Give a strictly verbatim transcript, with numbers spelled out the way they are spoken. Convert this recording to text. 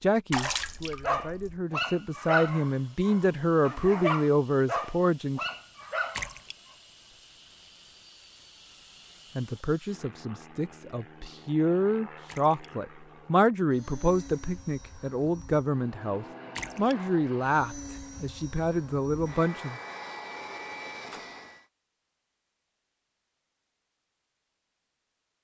Jackie, who had invited her to sit beside him and beamed at her approvingly over his porridge and and the purchase of some sticks of pure chocolate. Marjorie proposed a picnic at Old Government House. Marjorie laughed as she patted the little bunch of